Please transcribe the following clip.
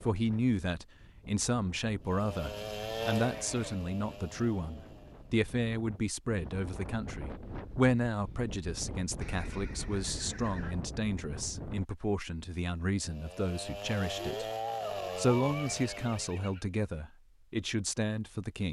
for he knew that, in some shape or other, and that's certainly not the true one, the affair would be spread over the country, where now prejudice against the Catholics was strong and dangerous in proportion to the unreason of those who cherished it. So long as his castle held together, it should stand for the king.